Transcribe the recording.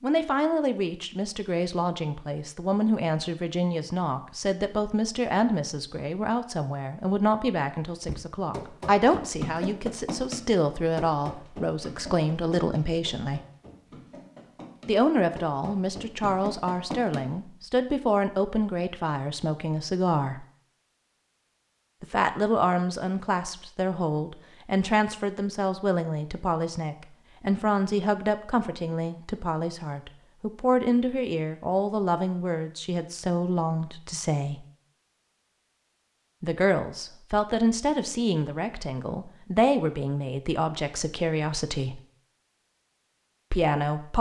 When they finally reached Mr. Gray's lodging place, the woman who answered Virginia's knock said that both Mr. and Mrs. Gray were out somewhere and would not be back until 6 o'clock. "I don't see how you could sit so still through it all," Rose exclaimed a little impatiently. The owner of it all, Mr. Charles R. Sterling, stood before an open grate fire smoking a cigar. The fat little arms unclasped their hold and transferred themselves willingly to Polly's neck, and Phronsie hugged up comfortingly to Polly's heart, who poured into her ear all the loving words she had so longed to say. The girls felt that instead of seeing the rectangle, they were being made the objects of curiosity. Piano,